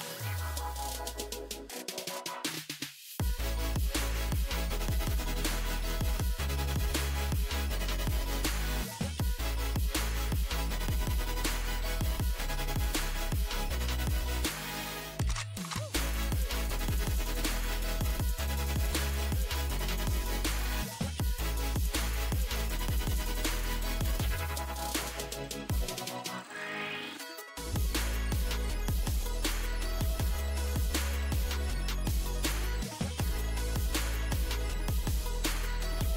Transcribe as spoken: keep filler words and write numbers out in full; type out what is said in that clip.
(no speech)